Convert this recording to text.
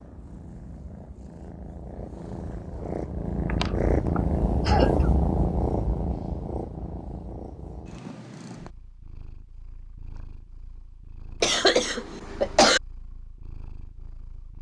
(no speech)